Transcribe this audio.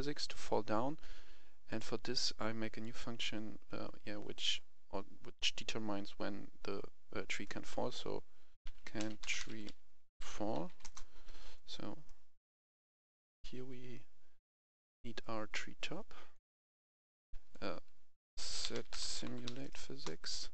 physics to fall down, and for this I make a new function which determines when the tree can fall. So can tree fall. So here we need our tree top. Set simulate physics.